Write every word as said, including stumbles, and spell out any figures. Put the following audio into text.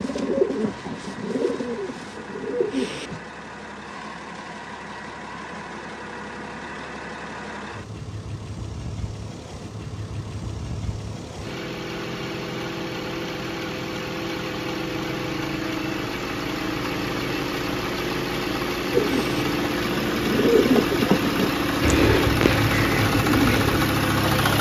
(no speech)